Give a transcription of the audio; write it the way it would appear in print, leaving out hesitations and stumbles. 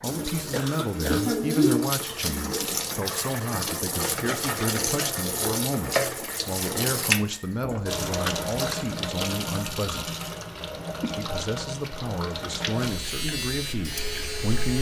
All the pieces of metal there, even their watch chains, felt so hot that they could scarcely bear to touch them for a moment, while the air from which the metal had derived all its heat was only unpleasant. He possesses the power of destroying a certain degree of heat when